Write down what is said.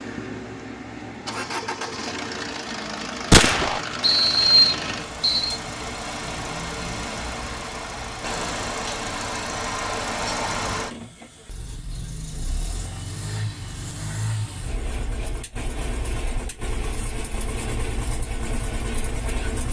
(no speech)